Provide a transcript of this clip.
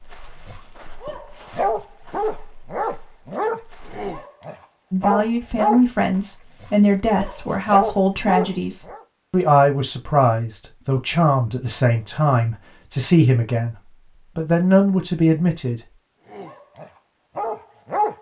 Valued family friends, and their deaths were household tragedies. Every eye was surprised, though charmed at the same time, to see him again, but then none were to be admitted.